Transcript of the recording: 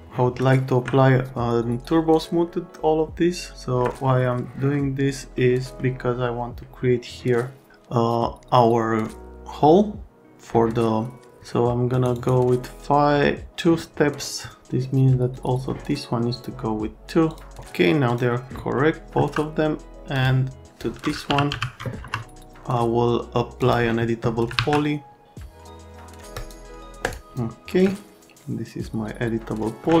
I would like to apply turbo smooth to all of this. So why I'm doing this is because I want to create here our hole for the, so I'm gonna go with 2 steps. This means that also this one needs to go with 2. Okay, now they're correct, both of them. And to this one I will apply an editable poly. Okay, this is my editable poly.